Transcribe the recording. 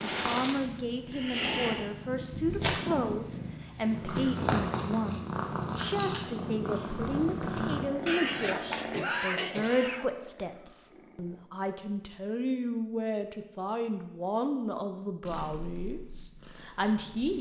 His armor gave him an order for a suit of clothes and paid him at once. Just as they were putting the potatoes in a dish, they heard footsteps. "I can tell you where to find one of the brownies, and he